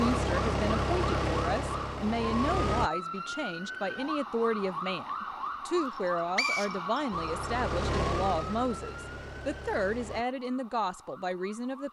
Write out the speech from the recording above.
Minister has been appointed for us, and may in no wise be changed by any authority of man, 2 whereof are divinely established in the law of Moses. The 3rd is added in the gospel by reason of the